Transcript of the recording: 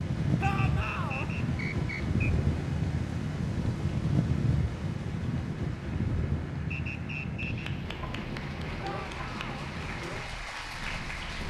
(no speech)